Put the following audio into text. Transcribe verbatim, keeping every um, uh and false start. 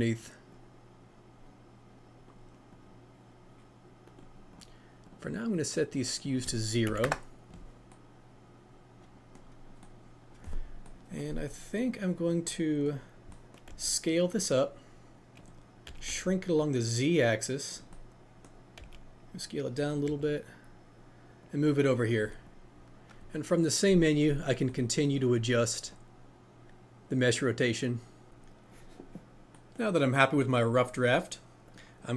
underneath. For now, I'm going to set these skews to zero. And I think I'm going to scale this up, shrink it along the z-axis, scale it down a little bit, and move it over here. And from the same menu, I can continue to adjust the mesh rotation. Now that I'm happy with my rough draft,